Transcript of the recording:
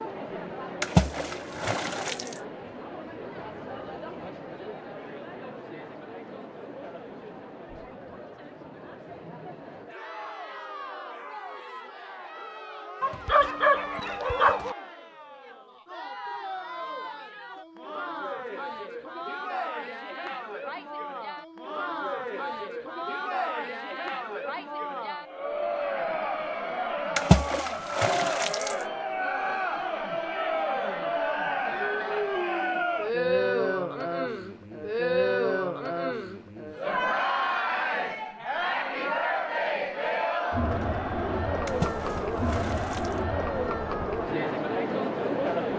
(no speech)